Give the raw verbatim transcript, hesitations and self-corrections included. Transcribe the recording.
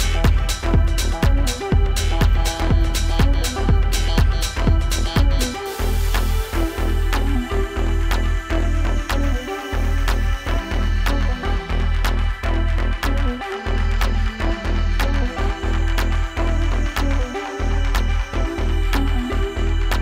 (no speech)